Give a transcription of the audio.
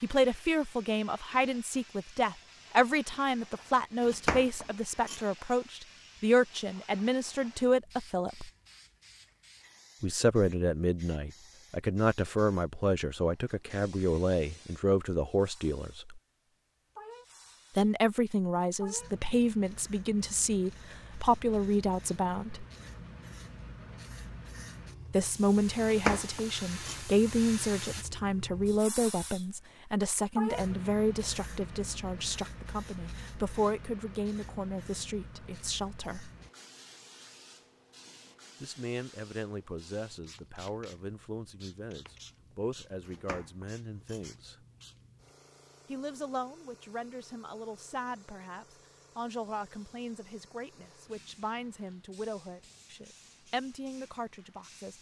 He played a fearful game of hide-and-seek with death. Every time that the flat-nosed face of the spectre approached, the urchin administered to it a fillip. We separated at midnight. I could not defer my pleasure, so I took a cabriolet and drove to the horse dealer's. Then everything rises, the pavements begin to see, popular redoubts abound. This momentary hesitation gave the insurgents time to reload their weapons, and a second and very destructive discharge struck the company before it could regain the corner of the street, its shelter. This man evidently possesses the power of influencing events, both as regards men and things. He lives alone, which renders him a little sad, perhaps. Enjolras complains of his greatness, which binds him to widowhood. Emptying the cartridge boxes,